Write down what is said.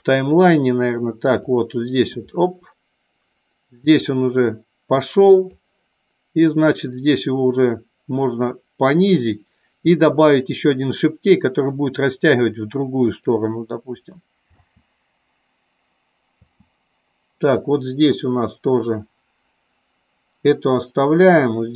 таймлайне, наверное, так, вот здесь вот, оп, здесь он уже пошел, и значит здесь его уже можно понизить и добавить еще один шипкей, который будет растягивать в другую сторону, допустим. Так, вот здесь у нас тоже эту оставляем.